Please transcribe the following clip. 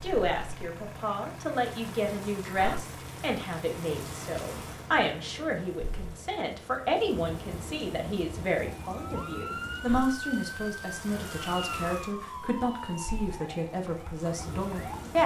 Do ask your papa to let you get a new dress and have it made so. I am sure he would consent, for anyone can see that he is very fond of you. The master, in his first estimate of the child's character, could not conceive that she had ever possessed a doll.